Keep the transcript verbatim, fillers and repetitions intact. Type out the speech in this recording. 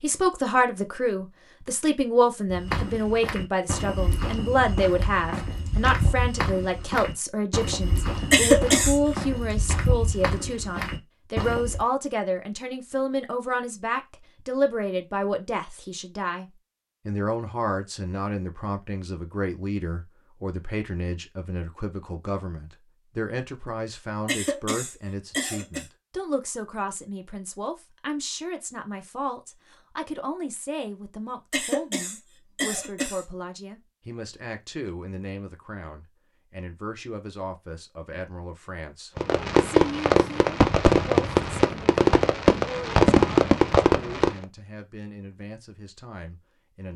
He spoke the heart of the crew. The sleeping wolf in them had been awakened by the struggle, and blood they would have, and not frantically like Celts or Egyptians, but with the cool, humorous cruelty of the Teuton. They rose all together, and turning Philemon over on his back, deliberated by what death he should die. In their own hearts, and not in the promptings of a great leader, or the patronage of an equivocal government, their enterprise found its birth and its achievement. Don't look so cross at me, Prince Wolf. I'm sure it's not my fault. I could only say what the monk told me, whispered poor Pelagia. He must act, too, in the name of the crown, and in virtue of his office of Admiral of France. See you here, Wolf, and to have been in advance of his time